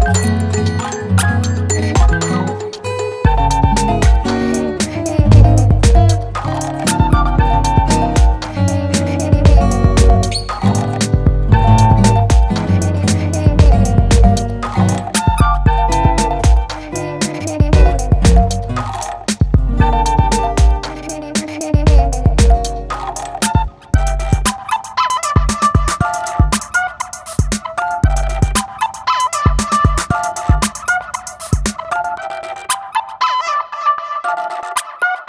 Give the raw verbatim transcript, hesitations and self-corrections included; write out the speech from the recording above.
(no speech)